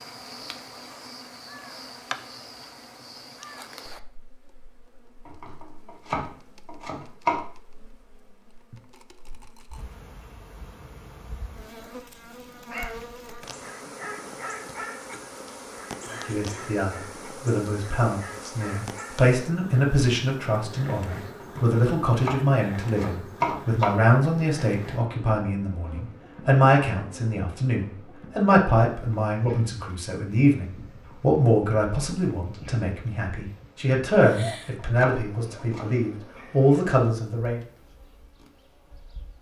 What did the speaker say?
Against the other with a most powerful sneer. Placed in a position of trust and honour, with a little cottage of my own to live in, with my rounds on the estate to occupy me in the morning, and my accounts in the afternoon, and my pipe and my Robinson Crusoe in the evening. What more could I possibly want to make me happy? She had turned, if Penelope was to be believed, all the colours of the rainbow.